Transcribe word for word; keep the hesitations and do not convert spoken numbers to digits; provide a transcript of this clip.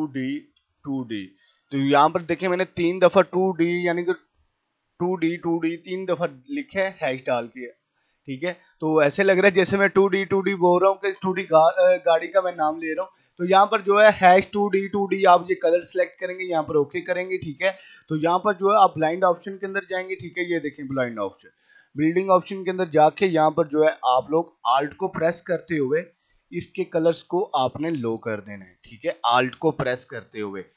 D to D. तो यहाँ पर देखिए मैंने तीन दफा टू डी यानी कि टू डी टू डी तीन दफा लिखे है हैश डाल के, ठीक है। तो ऐसे लग रहा है जैसे मैं टू डी टू डी बोल रहा हूँ कि टू डी गा, गाड़ी का मैं नाम ले रहा हूँ। तो यहाँ पर जो है hash to D to D आप ये कलर सेलेक्ट करेंगे, यहाँ पर ओके करेंगे, ठीक है। तो यहाँ पर जो है आप ब्लाइंड ऑप्शन के अंदर जाएंगे, ठीक है। ये देखें ब्लाइंड ऑप्शन, बिल्डिंग ऑप्शन के अंदर जाके यहाँ पर जो है आप लोग आल्ट को प्रेस करते हुए इसके कलर्स को आपने लो कर देना है, ठीक है। आल्ट को प्रेस करते हुए